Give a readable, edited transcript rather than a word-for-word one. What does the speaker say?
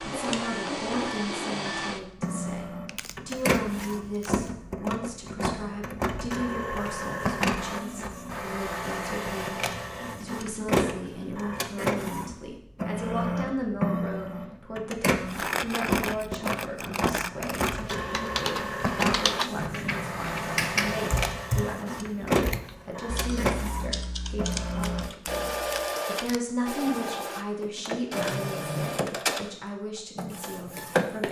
It's another important thing to say. Do you want to do this once to prescribe to do your personal functions to resiliously and more permanently. As he walked down the mill road toward the town, he met a large chopper on his way to had just seen his sister, gave her collar. But there is nothing which either she or I may say, which I wish to conceal from